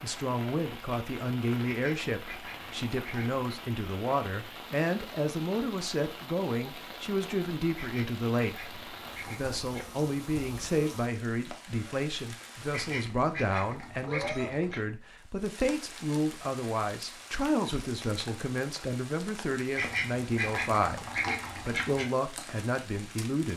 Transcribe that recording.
The strong wind caught the ungainly airship. She dipped her nose into the water, and as the motor was set going, she was driven deeper into the lake. The vessel only being saved by hurried deflation. The vessel was brought down and was to be anchored, but the fates ruled otherwise. Trials with this vessel commenced on November 30th, 1905, but ill luck had not been eluded.